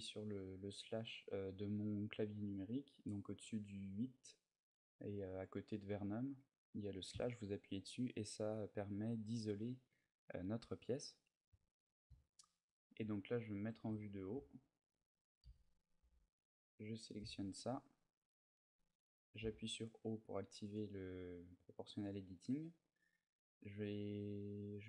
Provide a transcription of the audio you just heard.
sur le slash de mon clavier numérique, donc au-dessus du 8 et à côté de Vernum, il y a le slash, vous appuyez dessus et ça permet d'isoler notre pièce. Et donc là je vais me mettre en vue de haut, je sélectionne ça, j'appuie sur O pour activer le proportional editing, je